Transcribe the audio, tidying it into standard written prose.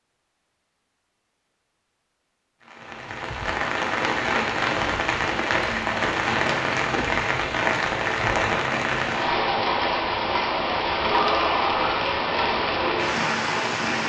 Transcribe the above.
(no speech)